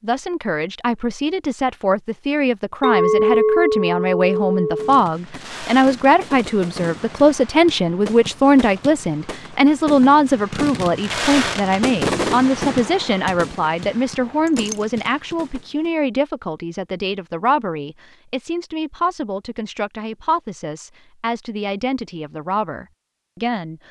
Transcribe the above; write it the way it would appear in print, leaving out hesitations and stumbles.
Thus encouraged, I proceeded to set forth the theory of the crime as it had occurred to me on my way home in the fog, and I was gratified to observe the close attention with which Thorndyke listened, and his little nods of approval at each point that I made. On the supposition, I replied, that Mr. Hornby was in actual pecuniary difficulties at the date of the robbery, it seems to me possible to construct a hypothesis as to the identity of the robber. Again,